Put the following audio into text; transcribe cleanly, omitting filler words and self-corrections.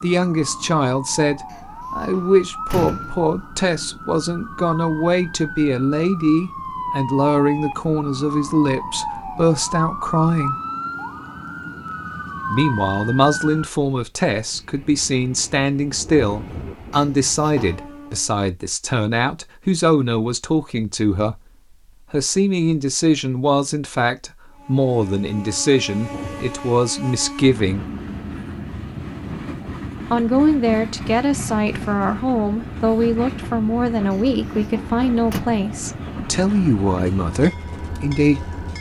The youngest child said, "I wish poor Tess wasn't gone away to be a lady," and lowering the corners of his lips, burst out crying. Meanwhile, the muslined form of Tess could be seen standing still, undecided, beside this turnout whose owner was talking to her. Her seeming indecision was, in fact, more than indecision, it was misgiving. On going there to get a site for our home, though we looked for more than a week, we could find no place. "Tell you why, Mother. Indeed,